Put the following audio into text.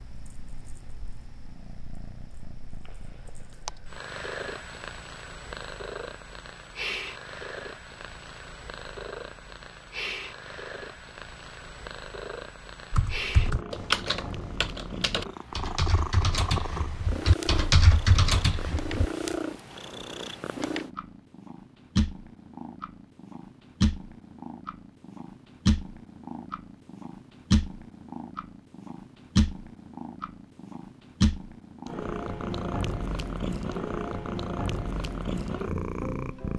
(no speech)